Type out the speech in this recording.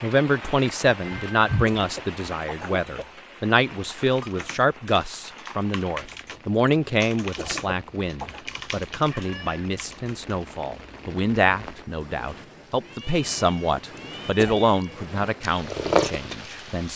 November 27 did not bring us the desired weather. The night was filled with sharp gusts from the north. The morning came with a slack wind, but accompanied by mist and snowfall. The wind act, no doubt, helped the pace somewhat, but it alone could not account for the change. Then